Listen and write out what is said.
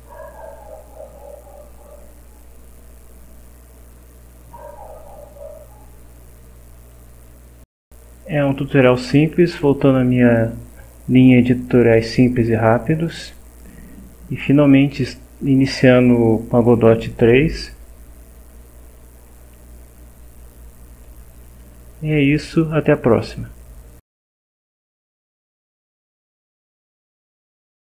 É um tutorial simples, voltando à minha linha de tutoriais simples e rápidos. E finalmente iniciando com a Godot 3. E é isso, até a próxima.